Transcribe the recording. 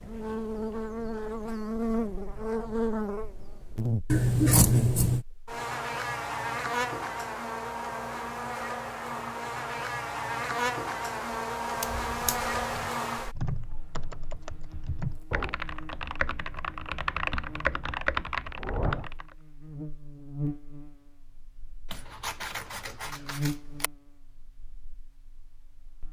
(no speech)